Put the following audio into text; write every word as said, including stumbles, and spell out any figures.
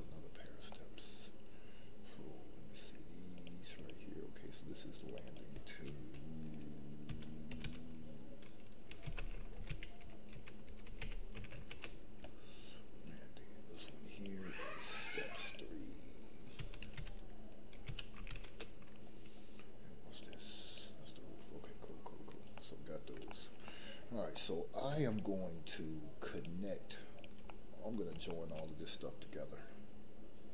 Another pair of steps. So let me see these right here. Okay, so this is landing two. Landing in this one here is steps three. And what's this? That's the roof. Okay, cool, cool, cool. So we got those. Alright, so I am going to connect. I'm going to join all of this stuff together.